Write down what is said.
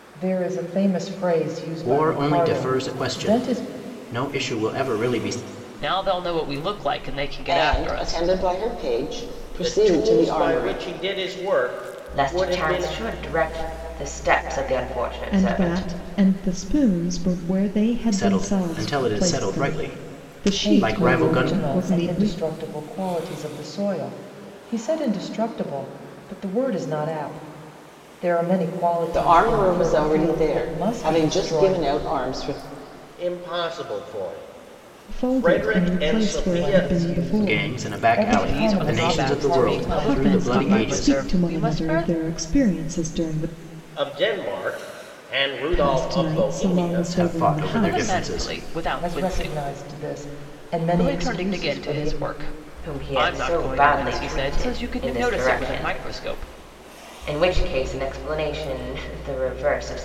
There is a famous phrase used by War only defers a question. No issue will ever really be... Now they'll know what we look like and they can get after us. Attended by her page, proceeded to the armory. The tools by which he did his work... Lest chance should direct the steps of the unfortunate servant. And the spoons were where they had themselves until it is settled rightly. The sheet like rival gun was the indestructible qualities of the soil. He said indestructible, but the word is not apt. There are many qualities. The armorer was already there, having just given out arms for... Impossible for him. Frederick and Sophia gangs in a back alley. These are the nations of the world through the bloody ages. Speak to one another of their experiences during the... Of Denmark and Rudolph of Bohemia have fought over their differences. Without recognized this, and many turning again to his work, whom he had so badly he said, so you could notice it with a microscope. In which case, an explanation, the reverse of